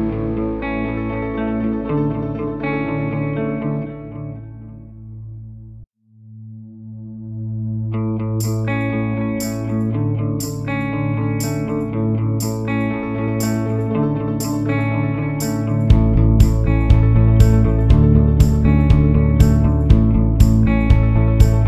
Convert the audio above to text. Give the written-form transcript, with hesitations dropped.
(no speech)